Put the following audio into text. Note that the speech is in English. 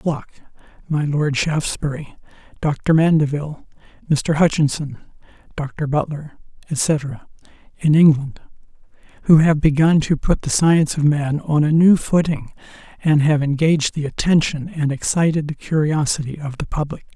Block, my Lord Shaftesbury, Dr. Mandeville, Mr. Hutchinson, Dr. Butler, etc., in England, who have begun to put the science of man on a new footing and have engaged the attention and excited the curiosity of the public.